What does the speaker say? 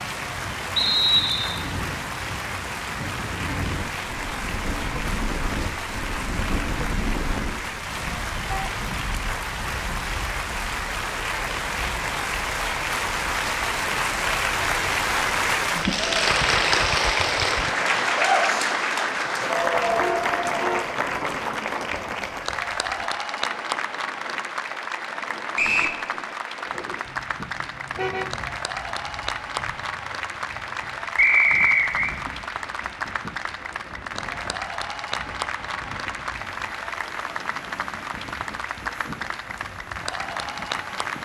(no speech)